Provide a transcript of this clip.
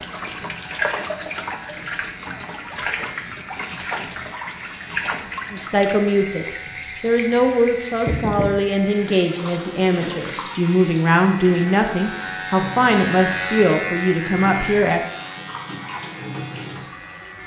Stichomeufix. There is no work so scholarly and engaging as the amateur's. You moving round, doing nothing. How fine it must feel for you to come up here